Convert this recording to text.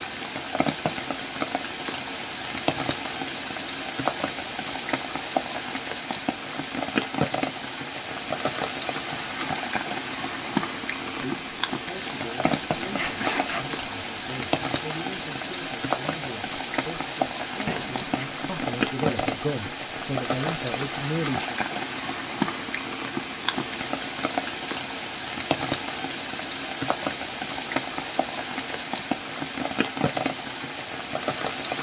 Gun, so that the latter is nearly shot.